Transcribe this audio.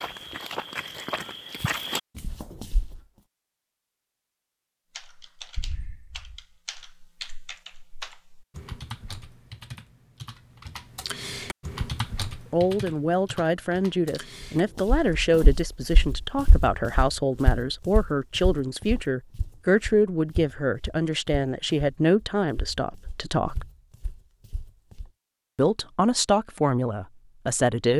Old and well-tried friend Judith, and if the latter showed a disposition to talk about her household matters or her children's future, Gertrude would give her to understand that she had no time to stop to talk. Built on a stock formula, a sedative,